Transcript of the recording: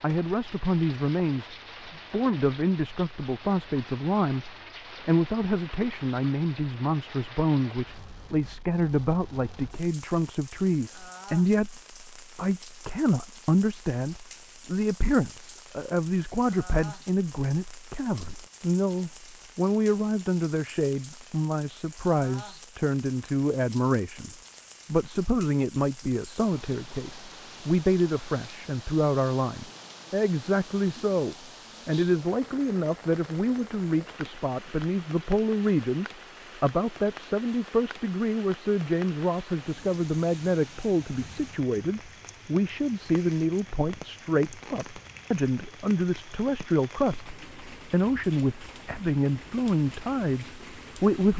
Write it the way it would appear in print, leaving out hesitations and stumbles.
I had rushed upon these remains, formed of indestructible phosphates of lime, and without hesitation I named these monstrous bones which lay scattered about like decayed trunks of trees. And yet I cannot understand the appearance of these quadrupeds in a granite cavern. No, when we arrived under their shade, my surprise turned into admiration. But supposing it might be a solitary case, we baited afresh and threw out our line. Exactly so, and it is likely enough that if we were to reach the spot beneath the polar regions, about that 71st degree where Sir James Ross has discovered the magnetic pole to be situated, we should see the needle point straight up. Imagined under this terrestrial crust, an ocean with ebbing and flowing tides, with